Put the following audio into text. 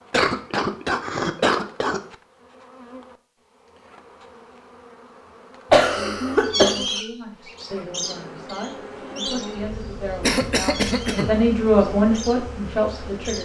Then he drew up 1 foot and felt the trigger.